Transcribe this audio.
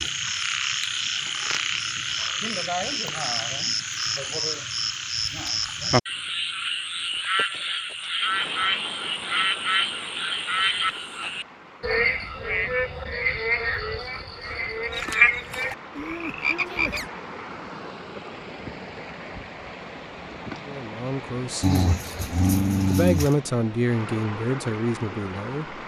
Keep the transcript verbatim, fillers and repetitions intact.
Long close season. The bag limits on deer and game birds are reasonably low,